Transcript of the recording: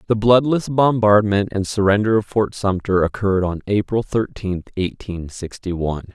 The bloodless bombardment and surrender of Fort Sumter occurred on April 13, 1861.